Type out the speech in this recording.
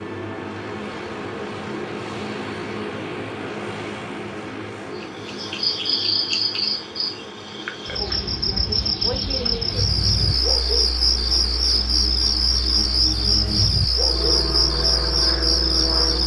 (no speech)